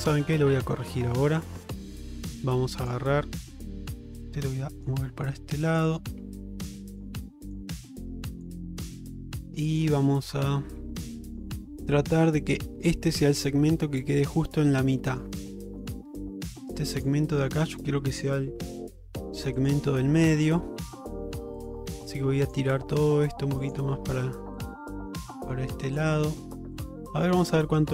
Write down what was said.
¿Saben qué? Lo voy a corregir ahora. Vamos a agarrar, te lo voy a mover para este lado y vamos a tratar de que este sea el segmento que quede justo en la mitad. Este segmento de acá yo quiero que sea el segmento del medio, así que voy a tirar todo esto un poquito más para este lado. A ver, vamos a ver cuánto